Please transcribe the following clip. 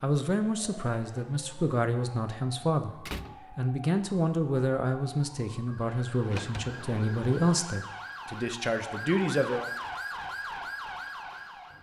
I was very much surprised that Mr. Bugatti was not Hem's father, and began to wonder whether I was mistaken about his relationship to anybody else there. To discharge the duties of it,